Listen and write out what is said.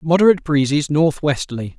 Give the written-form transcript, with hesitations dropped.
Moderate breezes northwesterly.